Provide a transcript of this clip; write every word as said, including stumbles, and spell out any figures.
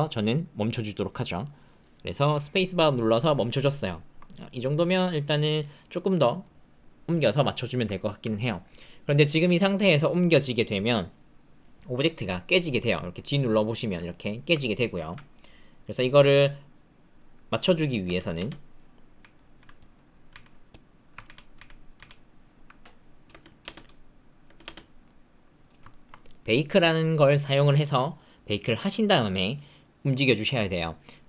저는 멈춰주도록 하죠. 그래서 스페이스바 눌러서 멈춰줬어요. 이 정도면 일단은 조금 더 옮겨서 맞춰주면 될 것 같긴 해요. 그런데 지금 이 상태에서 옮겨지게 되면 오브젝트가 깨지게 돼요. 이렇게 뒤 눌러보시면 이렇게 깨지게 되고요. 그래서 이거를 맞춰주기 위해서는 베이크라는 걸 사용을 해서 베이크를 하신 다음에 움직여 주셔야 돼요.